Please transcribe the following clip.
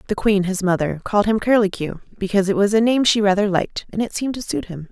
The Queen, his mother, called him Curlicue because it was a name she rather liked, and it seemed to suit him.